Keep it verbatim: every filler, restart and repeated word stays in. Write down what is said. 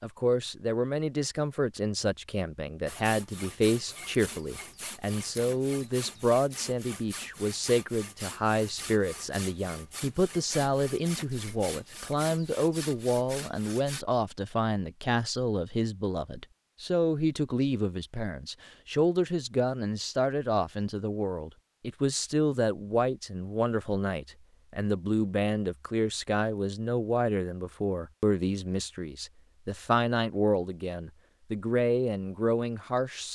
Of course, there were many discomforts in such camping that had to be faced cheerfully, and so this broad sandy beach was sacred to high spirits and the young. He put the salad into his wallet, climbed over the wall, and went off to find the castle of his beloved. So he took leave of his parents, shouldered his gun, and started off into the world. It was still that white and wonderful night, and the blue band of clear sky was no wider than before. Were these mysteries, the finite world again, the gray and growing harsh